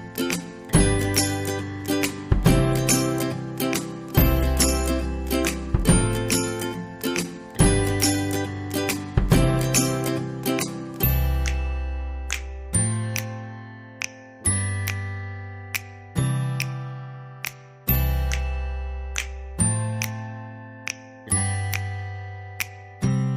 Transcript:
(no speech)